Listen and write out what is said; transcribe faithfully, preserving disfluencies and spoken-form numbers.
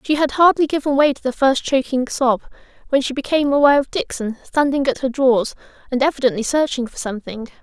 She had hardly given way to the first choking sob, when she became aware of Dixon standing at her drawers and evidently searching for something.